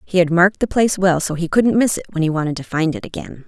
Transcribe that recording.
He had marked the place well so he couldn't miss it when he wanted to find it again.